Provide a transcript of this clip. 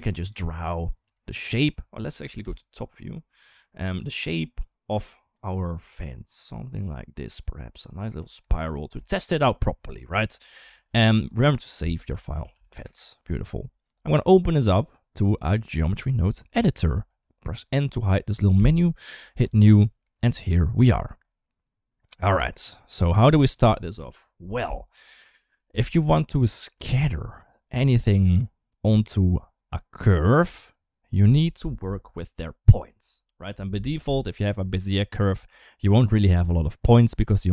we can just draw the shape, or let's actually go to top view, the shape of our fence, something like this, perhaps a nice little spiral to test it out properly, right? Remember to save your file, fence, beautiful. I'm gonna open this up to our geometry node editor. Press N to hide this little menu, hit new, and here we are. All right, so how do we start this off? Well, if you want to scatter anything onto a curve, you need to work with their points, right? And by default, if you have a Bezier curve, you won't really have a lot of points because you